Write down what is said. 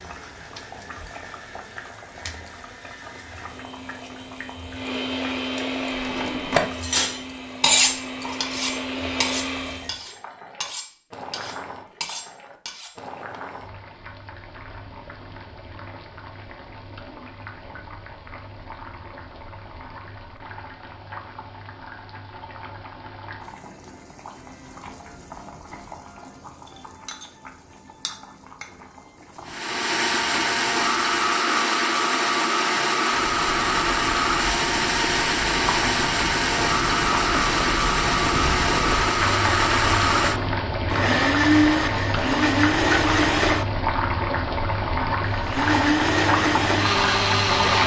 (no speech)